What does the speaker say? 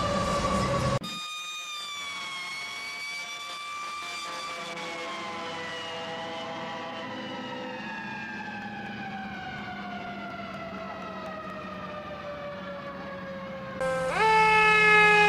(no speech)